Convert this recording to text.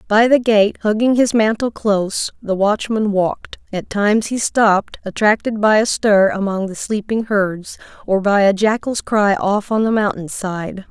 By the gate, hugging his mantle close, the watchman walked. At times he stopped, attracted by a stir among the sleeping herds, or by a jackal's cry off on the mountainside.